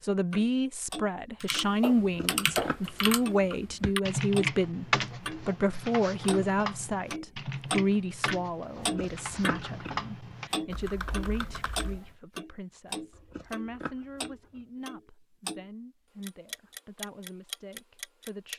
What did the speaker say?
So the bee spread his shining wings and flew away to do as he was bidden. But before he was out of sight, a greedy swallow made a snatch at him. And to the great grief of the princess, her messenger was eaten up then and there. But that was a mistake, for the